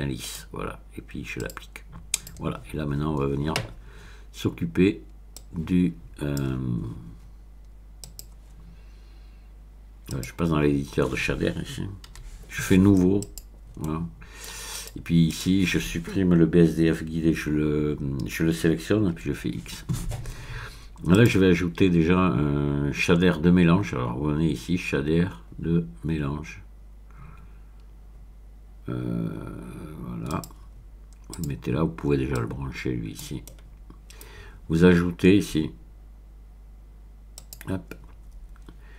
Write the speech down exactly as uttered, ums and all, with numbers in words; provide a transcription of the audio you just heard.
lisse, voilà, et puis je l'applique. Voilà, et là maintenant on va venir s'occuper du... Euh, je passe dans l'éditeur de shader ici, je fais nouveau, voilà. Et puis ici je supprime le B S D F guide et je le, je le sélectionne, et puis je fais X. Là je vais ajouter déjà un shader de mélange. Alors vous venez ici, shader de mélange. Euh, voilà, vous le mettez là, vous pouvez déjà le brancher lui ici. Vous ajoutez ici, hop,